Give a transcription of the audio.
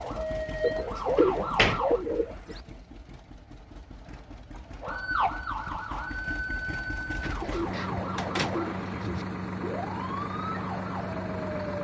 (no speech)